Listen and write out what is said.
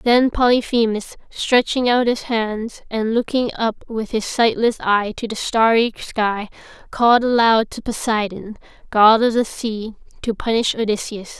Then Polyphemus, stretching out his hands and looking up with his sightless eye to the starry sky, called aloud to Poseidon, god of the sea, to punish Odysseus.